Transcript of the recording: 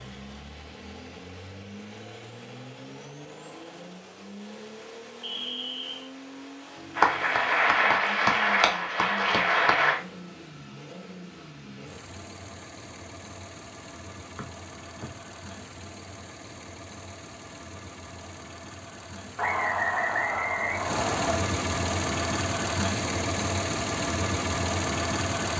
(no speech)